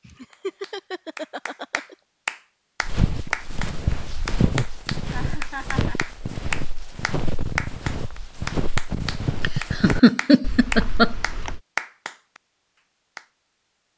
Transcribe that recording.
(no speech)